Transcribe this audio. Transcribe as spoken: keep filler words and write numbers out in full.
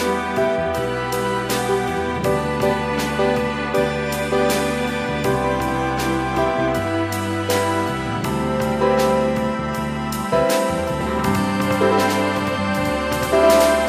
(no speech)